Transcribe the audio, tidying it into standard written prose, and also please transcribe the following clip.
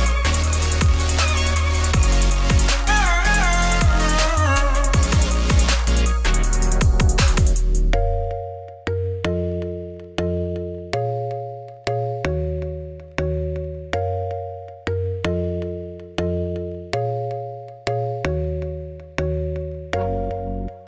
(no speech)